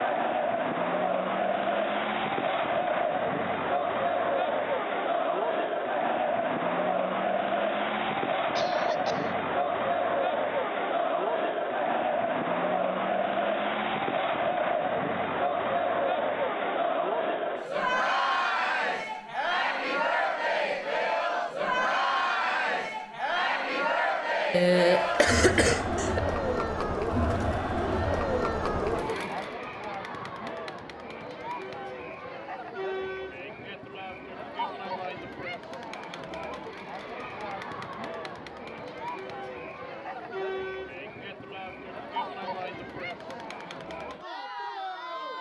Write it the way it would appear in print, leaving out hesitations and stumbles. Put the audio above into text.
(no speech)